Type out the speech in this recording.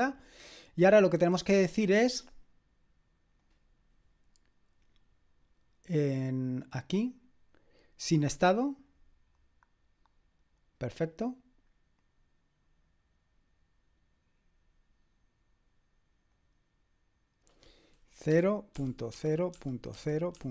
Y ahora lo que tenemos que decir es, aquí, sin estado, perfecto.